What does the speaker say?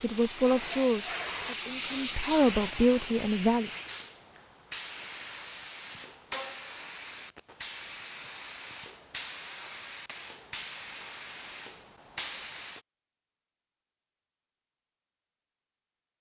It was full of jewels of incomparable beauty and value.